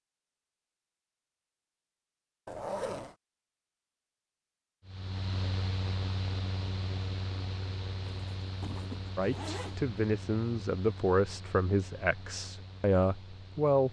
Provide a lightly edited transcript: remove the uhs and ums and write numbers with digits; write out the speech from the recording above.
Right to venison of the forest from his ex. Well,